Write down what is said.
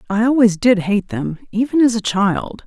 I always did hate them, even as a child.